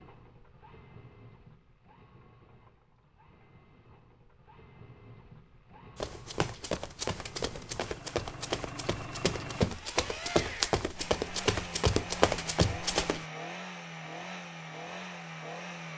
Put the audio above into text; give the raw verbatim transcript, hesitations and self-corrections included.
(no speech)